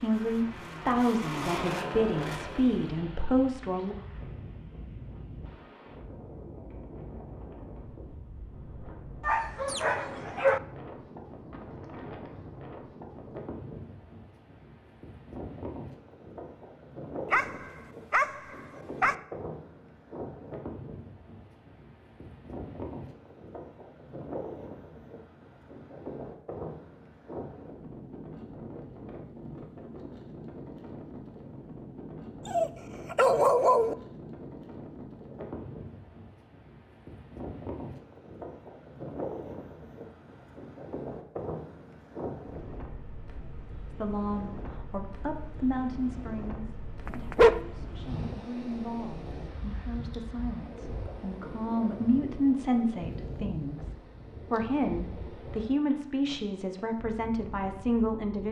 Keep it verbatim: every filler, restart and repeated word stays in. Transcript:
Handling thousands at his bidding, speed and post-roll. Along or up the mountain springs, and echoes shall the breathing ball, and hers the silence, and the calm, mute and sensate things. For him, the human species is represented by a single individual.